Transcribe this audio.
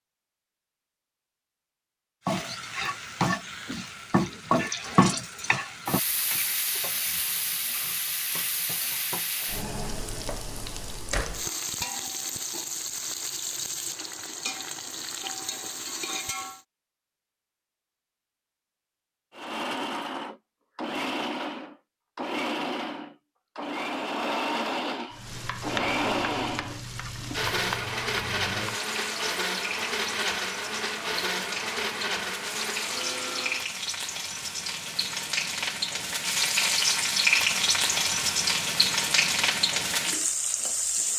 (no speech)